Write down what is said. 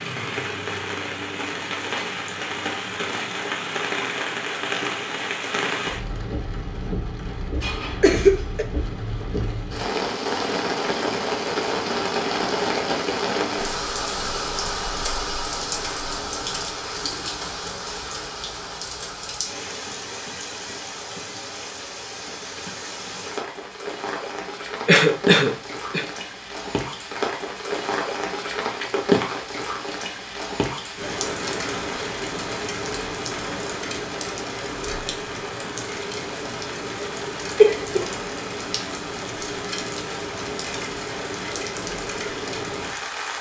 (no speech)